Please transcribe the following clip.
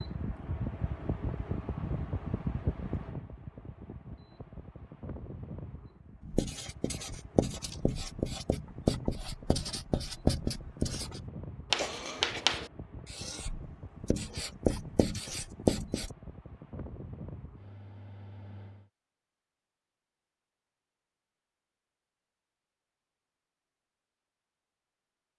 (no speech)